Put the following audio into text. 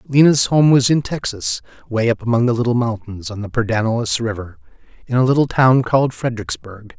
Lena's home was in Texas, way up among the little mountains on the Pedernales River, in a little town called Fredericksburg.